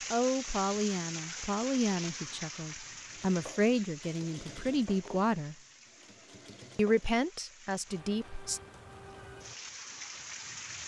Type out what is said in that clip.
"Oh, Pollyanna, Pollyanna," he chuckled. "I'm afraid you're getting into pretty deep water." "You repent?" asked a deep,